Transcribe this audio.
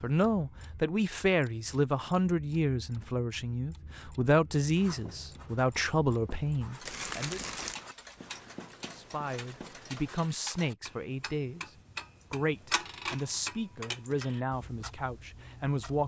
For know that we fairies live 100 years in flourishing youth, without diseases, without trouble or pain, and this expired, we become snakes for 8 days. Great, and a speaker had risen now from his couch, and was walking